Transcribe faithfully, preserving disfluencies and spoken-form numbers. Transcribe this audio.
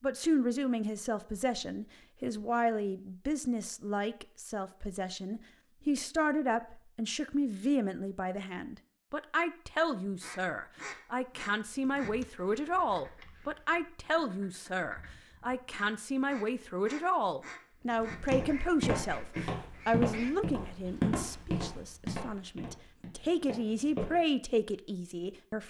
But soon resuming his self-possession, his wily, business-like self-possession, he started up and shook me vehemently by the hand. "But I tell you, sir, I can't see my way through it at all. But I tell you, sir, I can't see my way through it at all." "Now, pray compose yourself." I was looking at him in speechless astonishment. "Take it easy, pray take it easy. Your